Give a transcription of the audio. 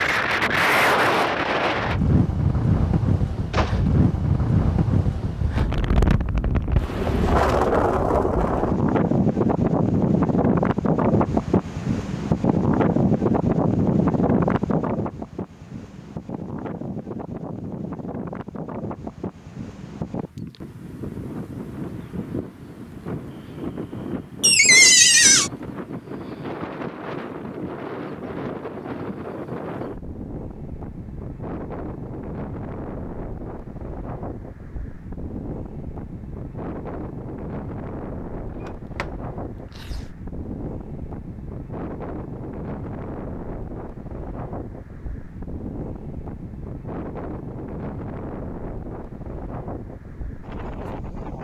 (no speech)